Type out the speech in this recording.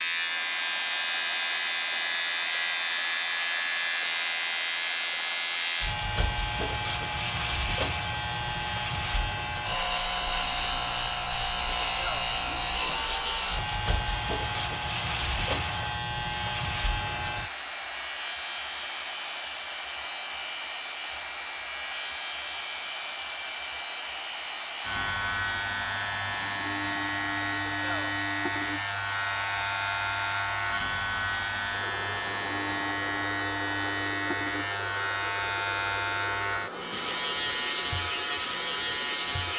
(no speech)